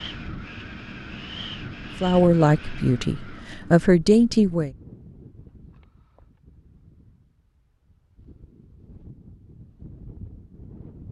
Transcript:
flower-like beauty of her dainty wing.